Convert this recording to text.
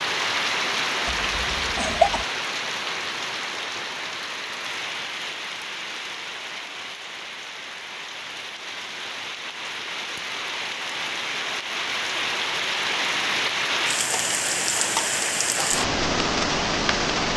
(no speech)